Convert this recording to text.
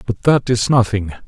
But that is nothing.